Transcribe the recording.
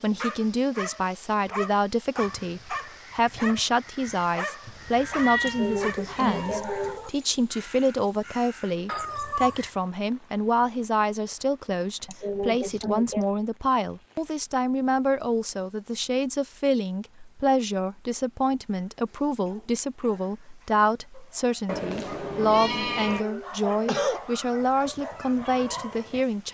when he can do this by sight without difficulty, have him shut his eyes, place an object in his little hands, teach him to feel it over carefully, take it from him, and while his eyes are still closed, place it once more in the pile. All this time remember also that the shades of feeling, pleasure, disappointment, approval, disapproval, doubt, certainty, love, anger, joy, which are largely conveyed to the hearing